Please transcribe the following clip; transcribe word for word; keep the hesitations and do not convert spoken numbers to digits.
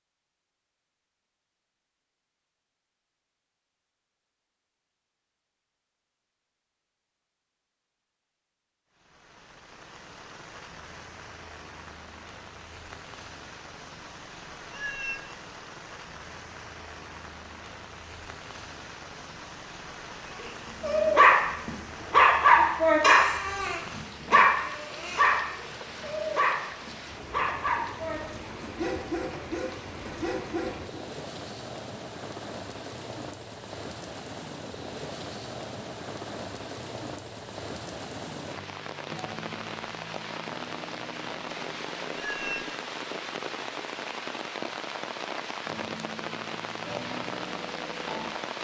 (no speech)